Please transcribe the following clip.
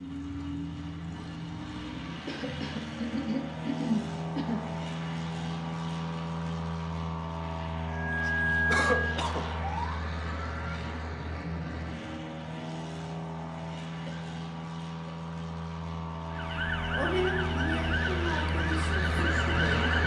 (no speech)